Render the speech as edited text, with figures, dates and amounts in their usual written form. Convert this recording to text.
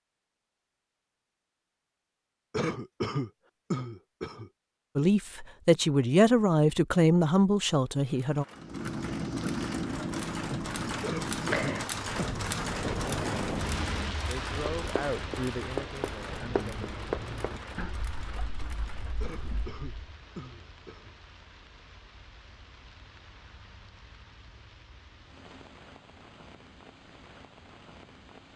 Belief that she would yet arrive to claim the humble shelter he had offered. They drove out through the inner gate.